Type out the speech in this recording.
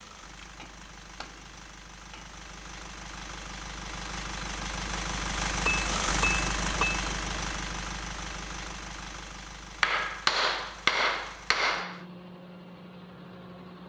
(no speech)